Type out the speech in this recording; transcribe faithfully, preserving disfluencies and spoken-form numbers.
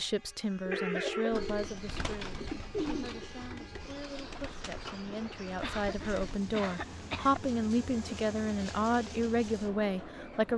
ship's timbers and the shrill buzz of the screws, she heard a sound of queer little footsteps in the entry outside of her open door, hopping and leaping together in an odd, irregular way, like a